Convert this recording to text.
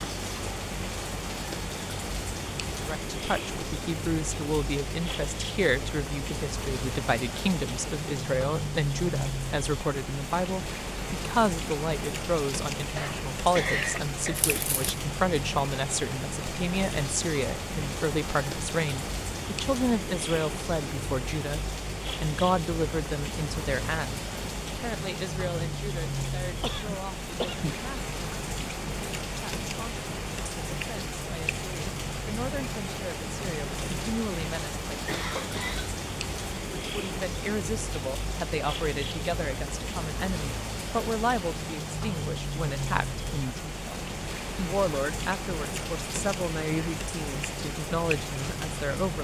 Direct touch with the Hebrews will be of interest here to review the history of the divided kingdoms of Israel and Judah, as recorded in the Bible, because of the light it throws on international politics and the situation which confronted Shalmaneser in Mesopotamia and Syria in the early part of his reign. The children of Israel fled before Judah, and God delivered them into their hand. Apparently Israel and Judah decided to throw off the The northern frontier of Assyria was continually menaced by which would have been irresistible had they operated together against a common enemy, but were liable to be extinguished when attacked in detail. The warlord afterwards forced several naive teams to acknowledge him as their overlord.